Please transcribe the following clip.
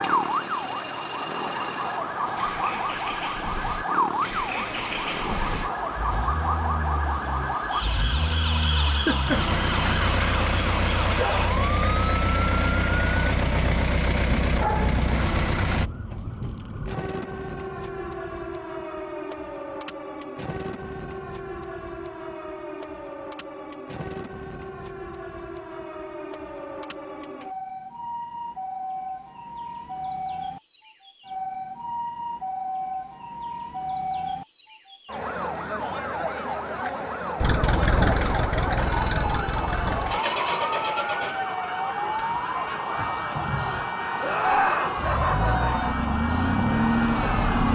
(no speech)